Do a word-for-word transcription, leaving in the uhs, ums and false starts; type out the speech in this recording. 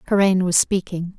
Karain was speaking.